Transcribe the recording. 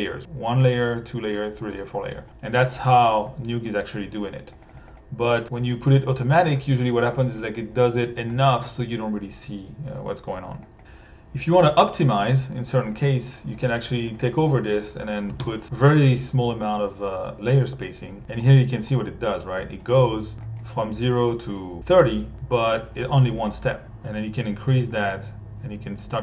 layers. 1 layer, 2 layer, 3 layer, 4 layer. And that's how Nuke is actually doing it. But when you put it automatic, usually what happens is like it does it enough so you don't really see what's going on. If you want to optimize in certain case, you can actually take over this and then put very small amount of layer spacing. And here you can see what it does, right? It goes from 0 to 30, but it only one step. And then you can increase that and you can start